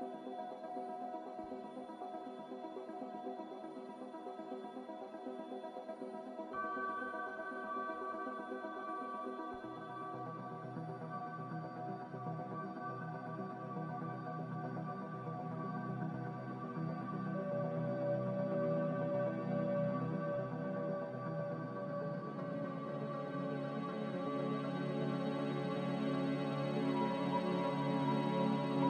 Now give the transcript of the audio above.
(no speech)